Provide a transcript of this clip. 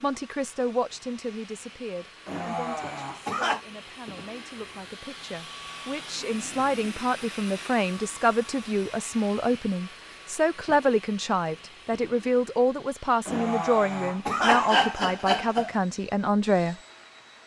Monte Cristo watched him till he disappeared, and then touched the slide in a panel made to look like a picture, which, in sliding partly from the frame, discovered to view a small opening, so cleverly contrived that it revealed all that was passing in the drawing-room now occupied by Cavalcanti and Andrea.